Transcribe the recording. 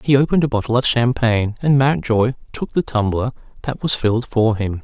He opened a bottle of champagne, and Mountjoy took the tumbler that was filled for him.